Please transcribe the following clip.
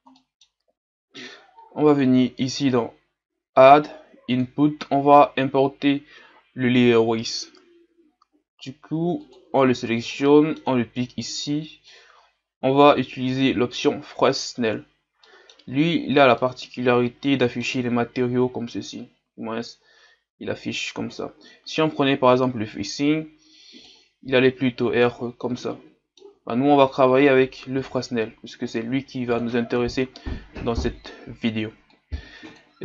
On va venir ici dans Add Input, on va importer le layer Voice. Du coup, on le sélectionne, on le pique ici. On va utiliser l'option Fresnel. Lui, il a la particularité d'afficher les matériaux comme ceci. Moins, il affiche comme ça. Si on prenait par exemple le facing, il allait plutôt être comme ça. Bah, nous, on va travailler avec le Fresnel, puisque c'est lui qui va nous intéresser dans cette vidéo.